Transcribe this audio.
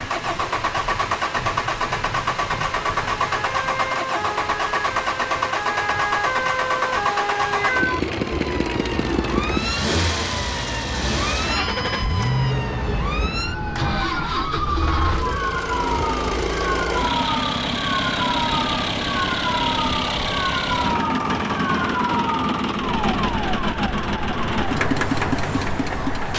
(no speech)